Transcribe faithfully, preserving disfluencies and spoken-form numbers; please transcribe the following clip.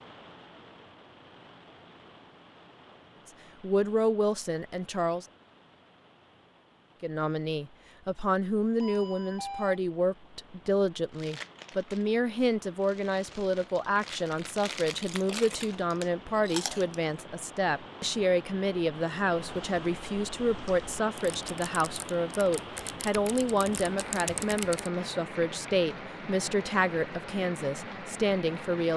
Woodrow Wilson and Charles nominee, upon whom the new Women's Party worked diligently, but the mere hint of organized political action on suffrage had moved the two dominant parties to advance a step. The Judiciary Committee of the House, which had refused to report suffrage to the House for a vote, had only one Democratic member from a suffrage state, Mister Taggart of Kansas, standing for re-election.